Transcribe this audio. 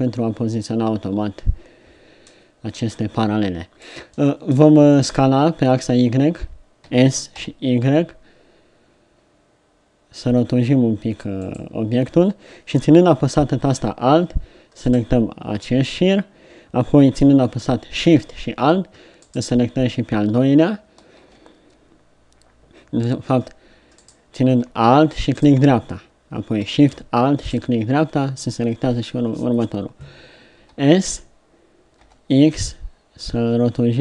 pentru a poziționa automat aceste paralele. Vom scala pe axa Y, S și Y, să rotunjim un pic obiectul și ținând apăsată tasta Alt, selectăm acest șir, apoi ținând apăsat Shift și Alt, selectăm și pe al doilea. De fapt, ținând Alt și click dreapta, apoi Shift, Alt și click dreapta, se selectează și următorul. S, X, să-l rotunjim